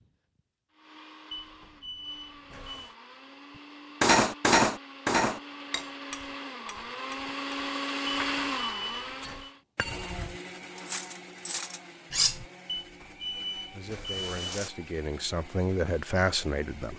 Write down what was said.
As if they were investigating something that had fascinated them.